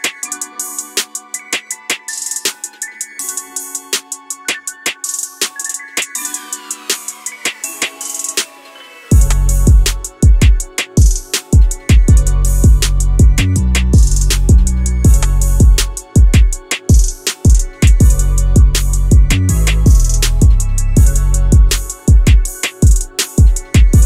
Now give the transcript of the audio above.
(no speech)